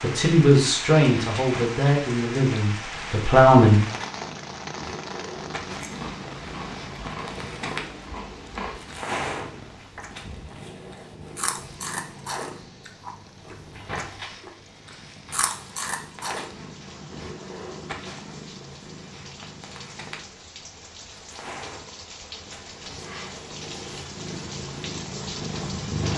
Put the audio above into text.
The timbers strain to hold the dead and the living, the ploughman.